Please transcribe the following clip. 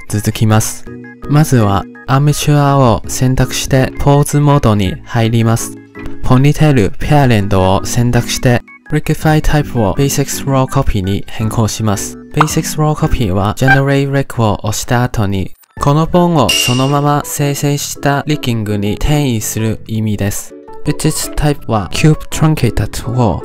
続きます。まずはアメチュアを選択してポーズモードに入ります。ポニーテールペアレントを選択してRectify Type を Basic Raw Copy に変更します。Basic Raw Copy は Generate Rec を押した後に、この本をそのまま生成したリキングに転移する意味です。Widget Type は Cube Truncated を